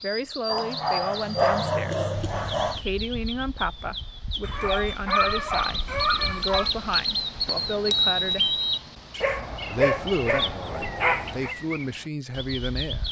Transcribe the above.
Very slowly, they all went downstairs, Katie leaning on Papa, with Dory on her other side, and the girls behind, while Billy clattered ahead. They flew, that was all right. They flew in machines heavier than air,